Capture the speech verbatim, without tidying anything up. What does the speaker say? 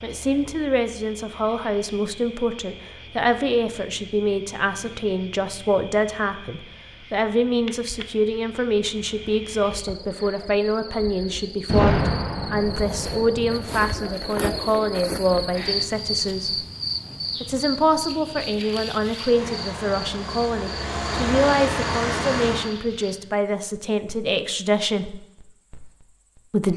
It seemed to the residents of Hull House most important that every effort should be made to ascertain just what did happen, that every means of securing information should be exhausted before a final opinion should be formed, and this odium fastened upon a colony of law-abiding citizens. It is impossible for anyone unacquainted with the Russian colony to realise the consternation produced by this attempted extradition. With the